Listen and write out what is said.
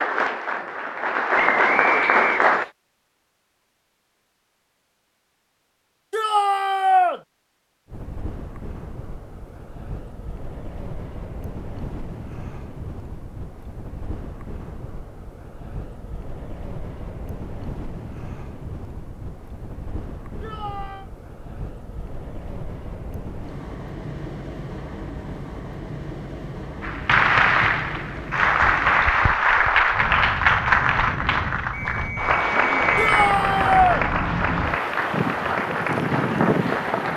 (no speech)